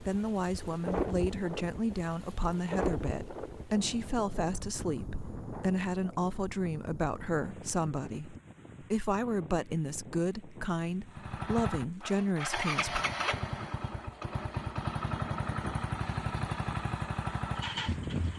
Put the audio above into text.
Then the wise woman laid her gently down upon the heather bed, and she fell fast asleep, and had an awful dream about her somebody. If I were but in this good, kind, loving, generous king's